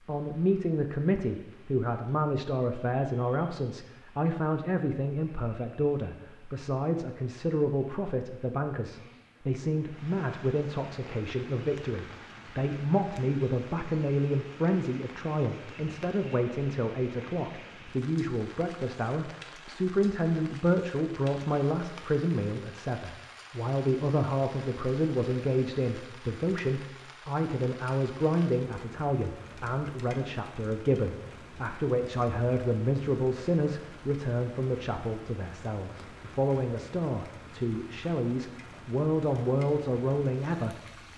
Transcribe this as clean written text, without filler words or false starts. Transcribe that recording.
On meeting the committee, who had managed our affairs in our absence, I found everything in perfect order, besides a considerable profit of the bankers. They seemed mad with intoxication of victory. They mocked me with a bacchanalian frenzy of triumph. Instead of waiting till 8 o'clock, the usual breakfast hour, Superintendent Birchall brought my last prison meal at 7. While the other half of the prison was engaged in devotion, I did an hour's grinding at Italian and read a chapter of Gibbon, after which I heard the miserable sinners return from the chapel to their cells. Following a star to Shelley's "World on worlds are rolling ever,"